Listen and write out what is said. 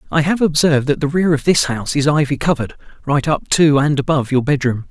I have observed that the rear of this house is ivy covered, right up to and above your bedroom.